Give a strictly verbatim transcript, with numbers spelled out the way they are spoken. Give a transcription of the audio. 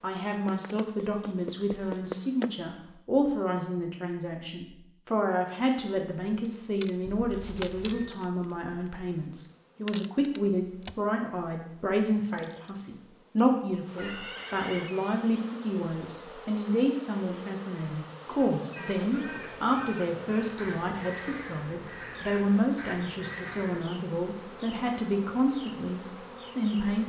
I have myself the documents with her own signature authorising the transaction, for I have had to let the bankers see them in order to get a little time on my own payments. He was a quick-witted, bright-eyed, brazen-faced hussy, not beautiful, but with lively, pretty ways, and indeed somewhat fascinating. Of course, then, after their first delight had subsided, they were most anxious to sell an article that had to be constantly and painfully